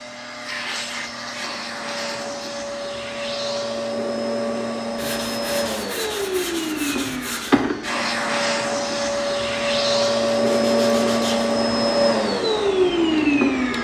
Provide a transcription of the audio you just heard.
(no speech)